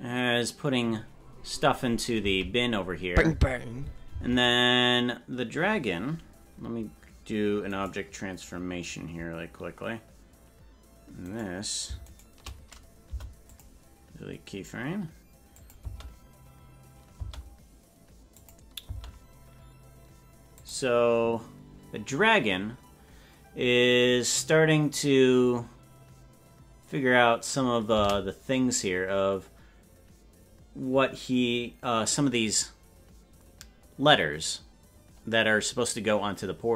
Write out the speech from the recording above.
as putting stuff into the bin over here. Bang, bang. And then the dragon, let me do an object transformation here really quickly. And this, delete keyframe. So the dragon is starting to figure out some of the things here of what he, some of these letters that are supposed to go onto the portal.